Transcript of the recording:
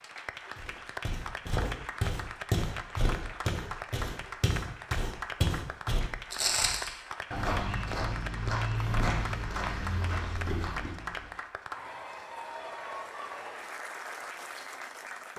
(no speech)